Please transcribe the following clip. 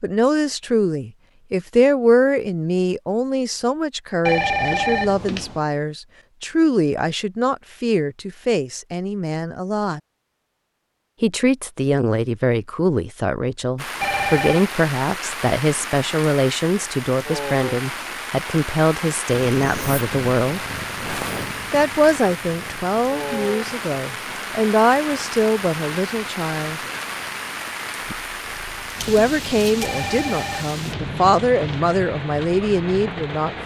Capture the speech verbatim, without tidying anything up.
But know this truly, if there were in me only so much courage as your love inspires, truly I should not fear to face any man alive." He treats the young lady very coolly, thought Rachel, forgetting perhaps that his special relations to Dorcas Brandon had compelled his stay in that part of the world. That was, I think, twelve years ago, and I was still but a little child. Whoever came or did not come, the father and mother of my Lady Enid were not